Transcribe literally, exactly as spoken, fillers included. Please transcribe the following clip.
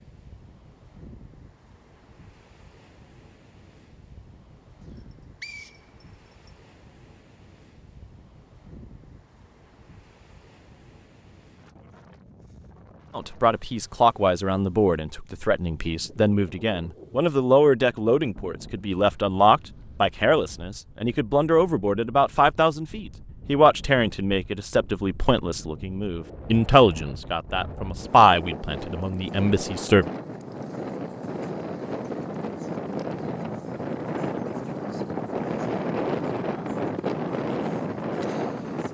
Count brought a piece clockwise around the board and took the threatening piece, then moved again. One of the lower deck loading ports could be left unlocked by carelessness, and he could blunder overboard at about five thousand feet. He watched Harrington make a deceptively pointless-looking move. Intelligence got that from a spy we'd planted among the embassy servants.